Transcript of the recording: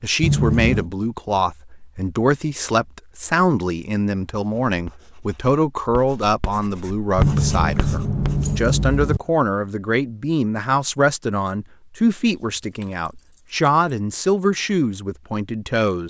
The sheets were made of blue cloth, and Dorothy slept soundly in them till morning, with Toto curled up on the blue rug beside her. Just under the corner of the great beam the house rested on, 2 feet were sticking out, shod in silver shoes with pointed toes.